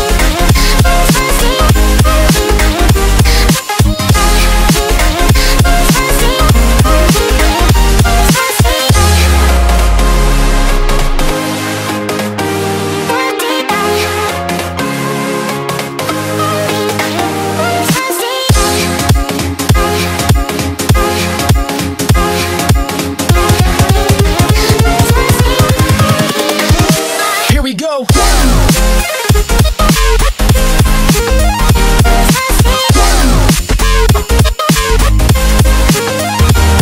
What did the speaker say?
(no speech)